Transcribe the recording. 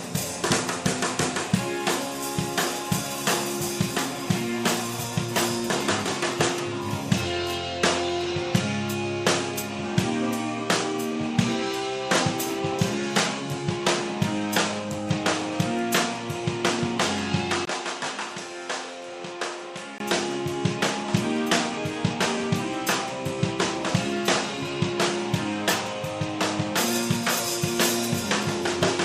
(no speech)